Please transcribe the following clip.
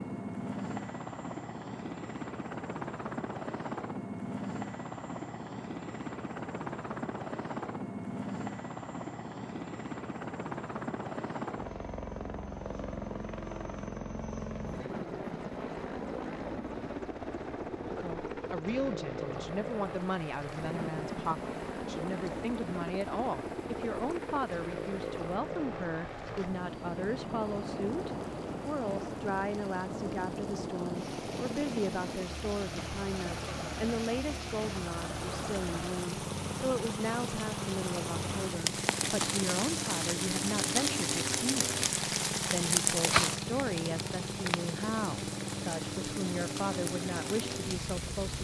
A real gentleman should never want the money out of another man's pocket. Should never think of money at all. If your own father refused to welcome her, would not others follow suit? Squirrels, dry and elastic after the storm, were busy about their stores of kindness, and the latest goldenrods were still in bloom, so it was now past the middle of October. But to your own father you have not ventured to speak. Then he told his story as best he knew how. Such with whom your father would not wish to be so closely